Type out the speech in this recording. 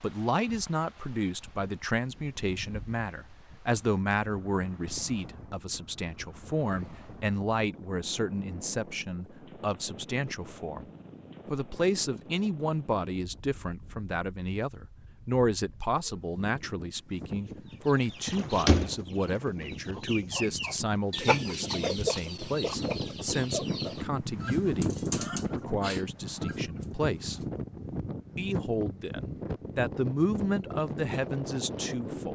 But light is not produced by the transmutation of matter, as though matter were in receipt of a substantial form, and light were a certain inception of substantial form. For the place of any one body is different from that of any other, nor is it possible, naturally speaking, for any two bodies of whatever nature to exist simultaneously in the same place, since contiguity requires distinction of place. We hold, then, that the movement of the heavens is twofold.